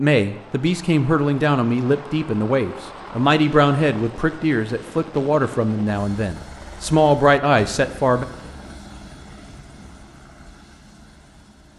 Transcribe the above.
May, the beast came hurtling down on me, lip deep in the waves, a mighty brown head with pricked ears that flicked the water from them now and then, small bright eyes set far back.